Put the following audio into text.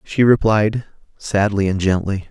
she replied, sadly and gently.